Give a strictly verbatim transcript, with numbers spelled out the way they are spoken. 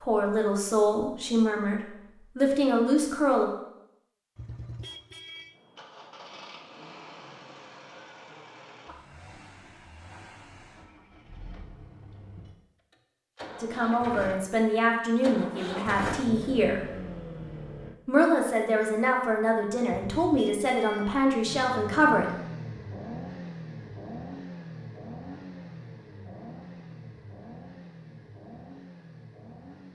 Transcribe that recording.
"Poor little soul," she murmured, lifting a loose curl. To come over and spend the afternoon with you and have tea here. Marilla said there was enough for another dinner and told me to set it on the pantry shelf and cover it.